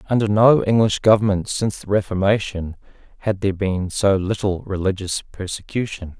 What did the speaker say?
Under no English government since the Reformation had there been so little religious persecution.